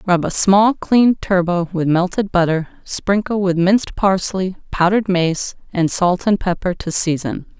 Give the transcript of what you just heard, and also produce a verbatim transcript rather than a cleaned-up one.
Rub a small clean turbo with melted butter, sprinkle with minced parsley, powdered mace, and salt and pepper to season.